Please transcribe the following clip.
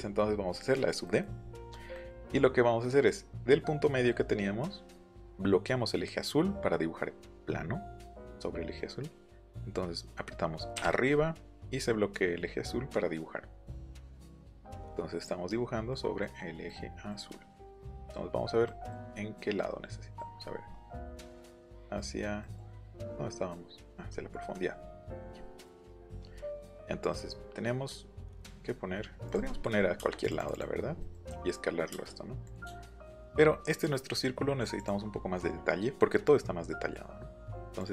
Entonces vamos a hacer la E sub D. Y lo que vamos a hacer es, del punto medio que teníamos, bloqueamos el eje azul para dibujar plano sobre el eje azul. Entonces apretamos arriba y se bloquea el eje azul para dibujar. Entonces estamos dibujando sobre el eje azul. Entonces vamos a ver en qué lado necesitamos. A ver, hacia... ¿dónde estábamos? Hacia la profundidad. Entonces tenemos que poner... podríamos poner a cualquier lado, la verdad, y escalarlo esto, ¿no? Pero este es nuestro círculo, necesitamos un poco más de detalle, porque todo está más detallado, ¿no?